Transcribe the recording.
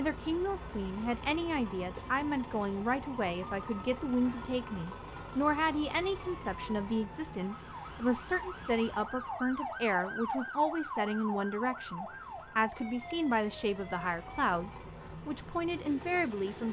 Neither king nor queen had any idea that I meant going right away if I could get the wind to take me, nor had he any conception of the existence of a certain steady upper current of air which was always setting in one direction, as could be seen by the shape of the higher clouds, which pointed invariably from